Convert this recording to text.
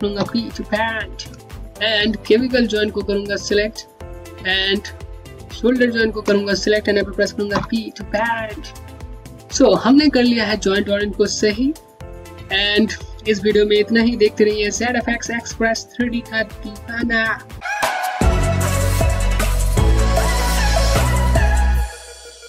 करूंगा P to pant and clavicle joint को करूंगा select and shoulder joint को करूंगा select and यहाँ पे प्रेस करूंगा P to pant। So हमने कर लिया है joint orient को सही and इस वीडियो में इतना ही। देखते रहिए ZFX Express 3D का दीवाना।